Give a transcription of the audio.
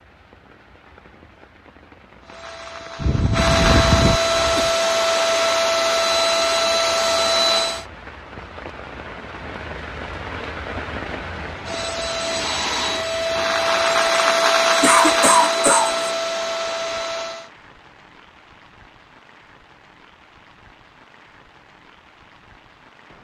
(no speech)